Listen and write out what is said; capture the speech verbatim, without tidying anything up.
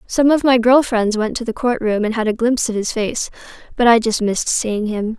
Some of my girlfriends went to the courtroom and had a glimpse of his face, but I just missed seeing him.